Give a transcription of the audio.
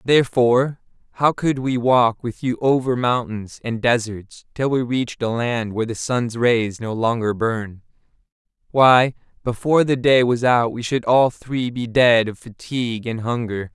Therefore, how could we walk with you over mountains and deserts till we reached a land where the sun's rays no longer burn? Why, before the day was out we should all three be dead of fatigue and hunger.